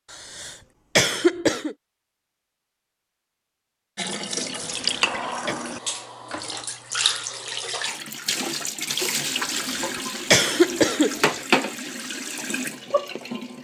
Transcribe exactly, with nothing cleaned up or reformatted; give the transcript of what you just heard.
(no speech)